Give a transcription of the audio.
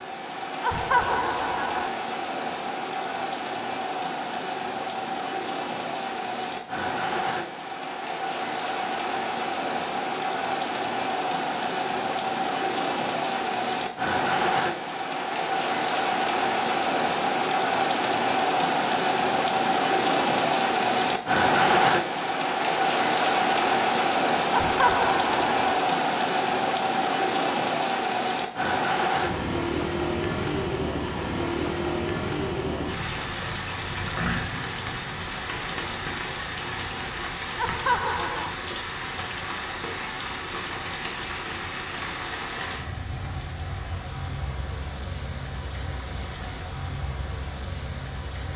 (no speech)